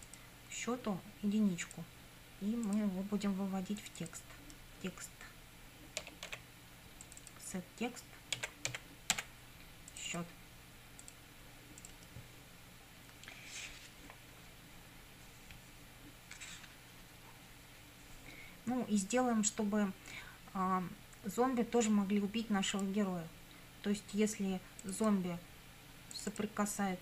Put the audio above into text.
счету единичку. И мы его будем выводить в текст. Set текст, счет. Ну и сделаем, чтобы зомби тоже могли убить нашего героя. То есть если зомби соприкасается